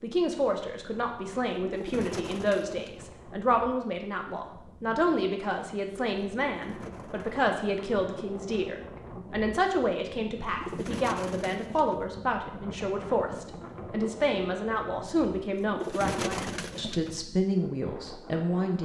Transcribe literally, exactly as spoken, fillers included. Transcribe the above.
The king's foresters could not be slain with impunity in those days, and Robin was made an outlaw, not only because he had slain his man, but because he had killed the king's deer. And in such a way it came to pass that he gathered a band of followers about him in Sherwood Forest, and his fame as an outlaw soon became known throughout the land. Stood spinning wheels and winding